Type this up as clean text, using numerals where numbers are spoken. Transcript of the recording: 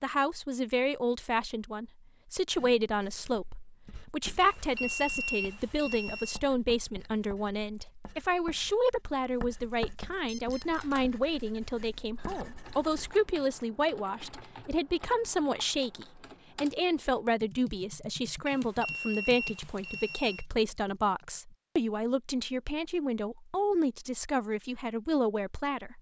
The house was a very old-fashioned one, situated on a slope, which fact had necessitated the building of a stone basement under one end. If I were sure the platter was the right kind, I would not mind waiting until they came home. Although scrupulously whitewashed, it had become somewhat shaky, and Anne felt rather dubious as she scrambled up from the vantage point of a keg placed on a box. I looked into your pantry window only to discover if you had a Willowware platter.